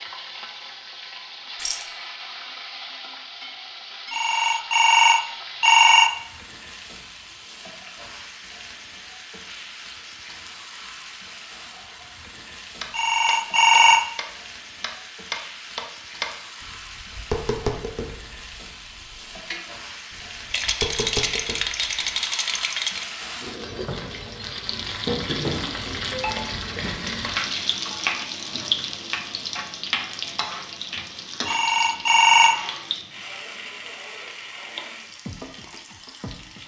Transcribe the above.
(no speech)